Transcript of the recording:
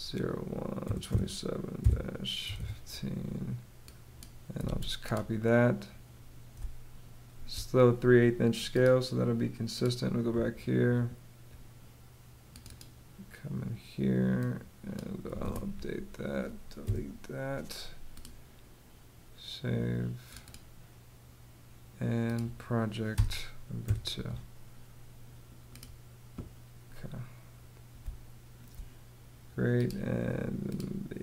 0127-15, and I'll just copy that. Slow 3/8 inch scale, so that'll be consistent. We'll go back here, come in here, and I'll update that, delete that, save, and project number 2. Okay. Great, and